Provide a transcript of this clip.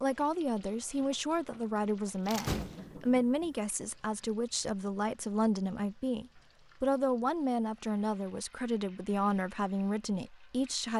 Like all the others, he was sure that the rider was a man, amid many guesses as to which of the lights of London it might be. But although one man after another was credited with the honor of having written it, each had